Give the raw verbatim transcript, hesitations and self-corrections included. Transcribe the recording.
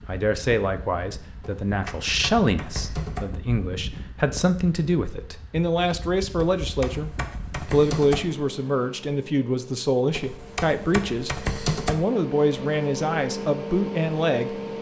I dare say, likewise, that the natural shelliness of the English had something to do with it. In the last race for legislature, political issues were submerged, and the feud was the sole issue. Kite breeches, and one of the boys ran his eyes up boot and leg